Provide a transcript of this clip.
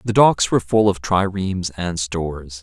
The docks were full of triremes and stores.